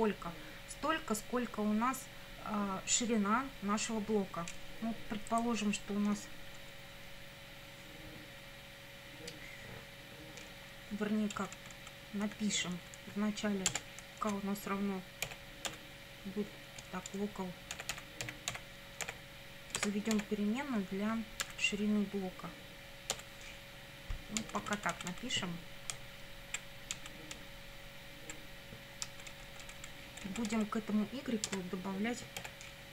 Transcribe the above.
столько, сколько у нас ширина нашего блока. Ну, предположим, что у нас вернее как, напишем вначале k у нас равно будет так, local, заведем переменную для ширины блока. Ну, пока так напишем. Будем к этому y добавлять